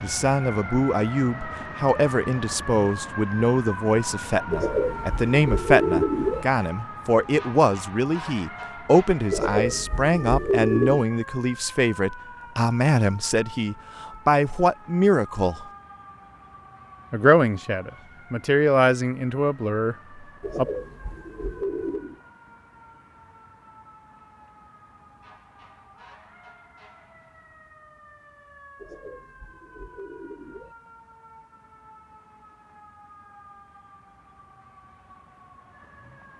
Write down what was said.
The son of Abu Ayyub, however indisposed, would know the voice of Fetnah. At the name of Fetnah, Ghanem, for it was really he, opened his eyes, sprang up, and knowing the Caliph's favorite, "Ah, madam," said he, "by what miracle?" A growing shadow, materializing into a blur, up.